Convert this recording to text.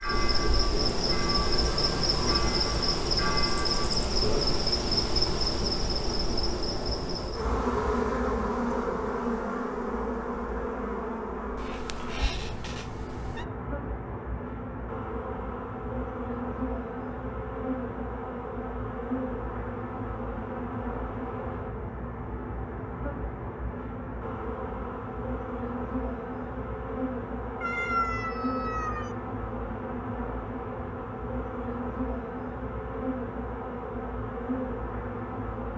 (no speech)